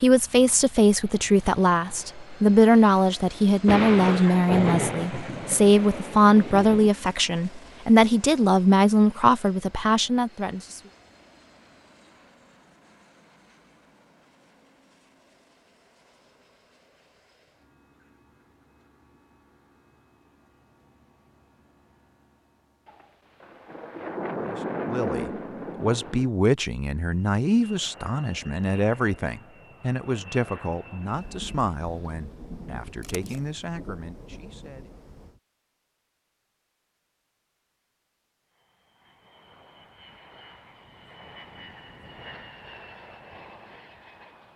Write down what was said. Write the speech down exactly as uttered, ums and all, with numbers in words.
He was face to face with the truth at last, the bitter knowledge that he had never loved Marion Leslie, save with a fond brotherly affection, and that he did love Magdalen Crawford with a passion that threatened to sweep. Lily was bewitching in her naive astonishment at everything, and it was difficult not to smile when, after taking the sacrament, she said,